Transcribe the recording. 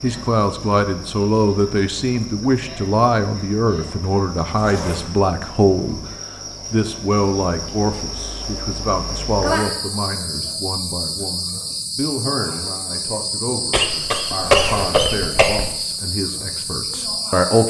These clouds glided so low that they seemed to wish to lie on the earth in order to hide this black hole, this well-like orifice, which was about to swallow up the miners one by one. Bill Hearn and I talked it over with our pod affairs boss and his experts. Our